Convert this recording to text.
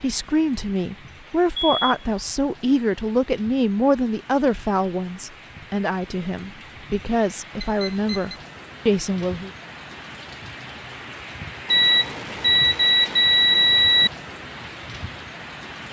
He screamed to me, "Wherefore art thou so eager to look at me more than the other foul ones?" And I to him, "Because, if I remember, Jason will heed."